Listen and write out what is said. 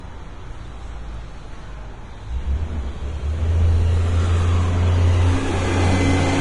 (no speech)